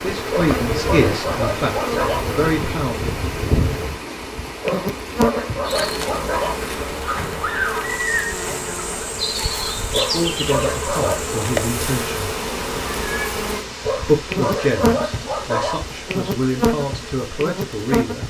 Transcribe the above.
This fragrance is, in fact, very powerful. Altogether apart from his intention. Book of Gems, by such as will impart to a poetical reader